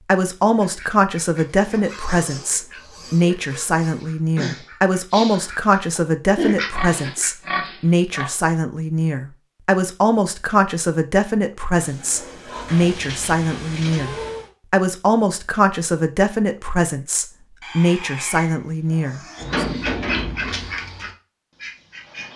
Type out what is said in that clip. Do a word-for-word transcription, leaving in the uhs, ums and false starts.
I was almost conscious of a definite presence, nature silently near. I was almost conscious of a definite presence, nature silently near. I was almost conscious of a definite presence, nature silently near. I was almost conscious of a definite presence, nature silently near.